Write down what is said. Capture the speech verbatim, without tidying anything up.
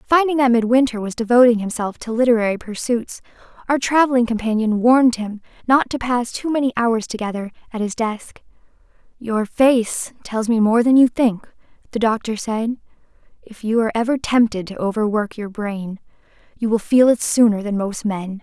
Finding that Midwinter was devoting himself to literary pursuits, our traveling companion warned him not to pass too many hours together at his desk. "Your face tells me more than you think," the doctor said. "If you are ever tempted to overwork your brain, you will feel it sooner than most men."